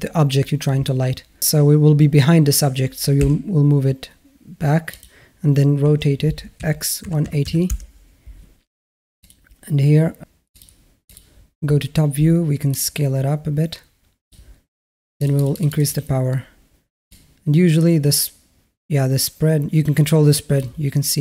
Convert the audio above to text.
the object you're trying to light. So it will be behind the subject, so we'll move it back and then rotate it X 180. And here, go to top view, we can scale it up a bit. Then we will increase the power. And usually this, the spread, you can control the spread, you can see